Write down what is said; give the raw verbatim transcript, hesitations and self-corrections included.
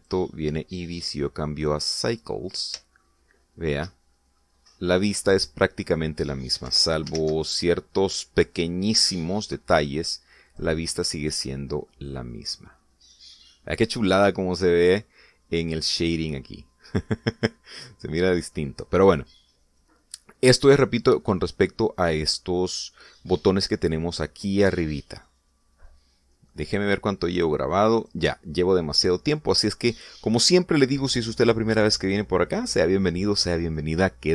viene y vicio, cambio a cycles, vea, la vista es prácticamente la misma, salvo ciertos pequeñísimos detalles, la vista sigue siendo la misma. Vea qué chulada como se ve en el shading aquí. Se mira distinto, pero bueno. Esto es, repito, con respecto a estos botones que tenemos aquí arribita. Déjeme ver cuánto llevo grabado. Ya, llevo demasiado tiempo. Así es que, como siempre le digo, si es usted la primera vez que viene por acá, sea bienvenido, sea bienvenida.